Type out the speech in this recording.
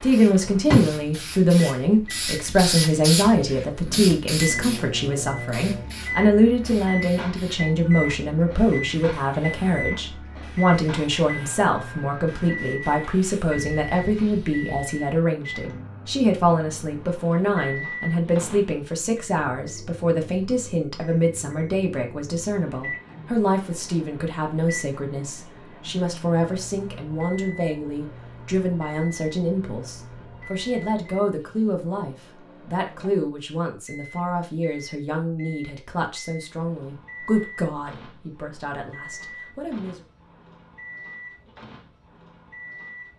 Tegan was continually, through the morning, expressing his anxiety at the fatigue and discomfort she was suffering, and alluded to landing onto the change of motion and repose she would have in a carriage, wanting to assure himself more completely by presupposing that everything would be as he had arranged it. She had fallen asleep before 9, and had been sleeping for 6 hours before the faintest hint of a midsummer daybreak was discernible. Her life with Stephen could have no sacredness. She must forever sink and wander vaguely, driven by uncertain impulse, for she had let go the clue of life, that clue which once in the far-off years her young need had clutched so strongly. "Good God!" he burst out at last. "What a miserable..."